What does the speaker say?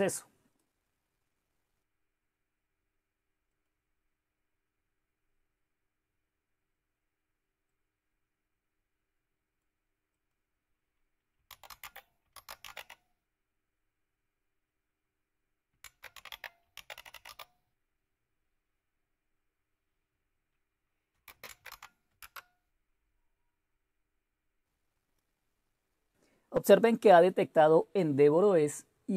eso. Observen que ha detectado Endeavor OS y